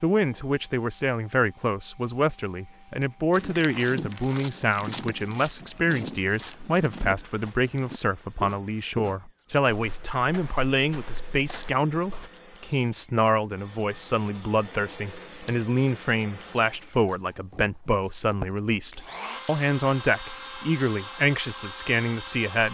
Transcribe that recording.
The wind, to which they were sailing very close, was westerly, and it bore to their ears a booming sound which in less experienced ears might have passed for the breaking of surf upon a lee shore. "Shall I waste time in parleying with this base scoundrel?" Kane snarled in a voice suddenly bloodthirsty, and his lean frame flashed forward like a bent bow suddenly released. All hands on deck, eagerly, anxiously scanning the sea ahead.